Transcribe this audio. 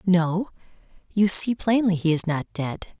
No, you see plainly he is not dead.